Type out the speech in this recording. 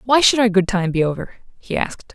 "Why should our good time be over?" he asked.